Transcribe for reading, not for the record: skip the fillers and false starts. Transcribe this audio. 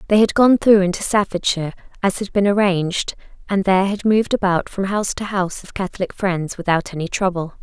They had gone through into Staffordshire, as had been arranged, and there had moved about from house to house of Catholic friends without any trouble.